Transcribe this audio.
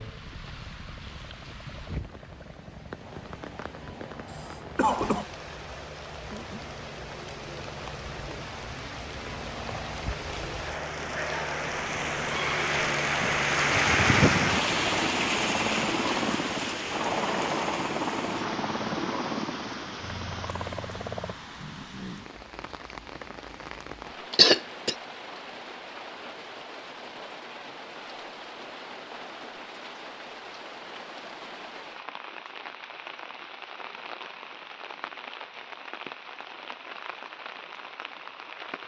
(no speech)